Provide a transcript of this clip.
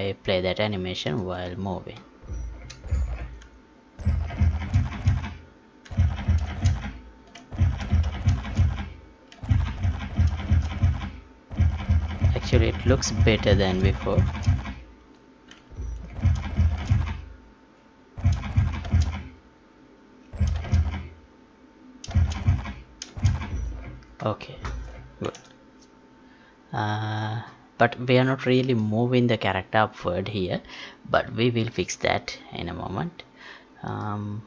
play that animation while moving. Actually, it looks better than before. Okay, good. But we are not really moving the character upward here, but we will fix that in a moment.